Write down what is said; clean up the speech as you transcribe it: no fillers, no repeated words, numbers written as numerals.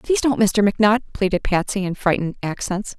"Please don't, Mr. McNutt," pleaded Patsy in frightened accents.